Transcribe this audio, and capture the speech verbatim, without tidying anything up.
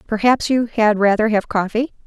Perhaps you had rather have coffee?